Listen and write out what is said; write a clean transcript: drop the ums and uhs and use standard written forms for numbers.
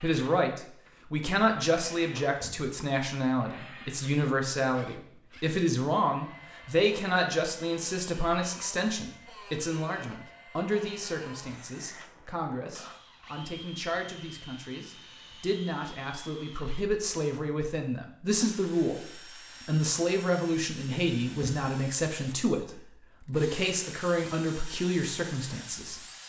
It is right. We cannot justly object to its nationality, its universality. If it is wrong, they cannot justly insist upon its extension, its enlargement. Under these circumstances, Congress, on taking charge of these countries, did not absolutely prohibit slavery within them. This is the rule, and the slave revolution in Haiti was not an exception to it, but a case occurring under peculiar circumstances.